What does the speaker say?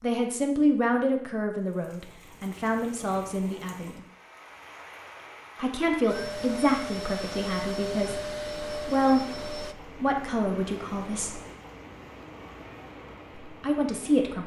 They had simply rounded a curve in the road and found themselves in the avenue. I can't feel exactly perfectly happy because, well, what color would you call this? I want to see it, Crumpler.